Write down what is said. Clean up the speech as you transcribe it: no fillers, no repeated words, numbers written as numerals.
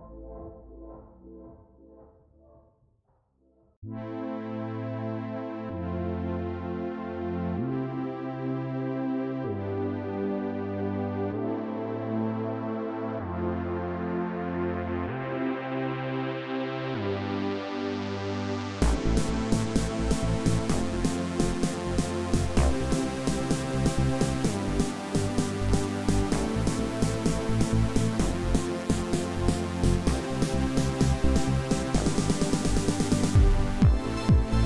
(no speech)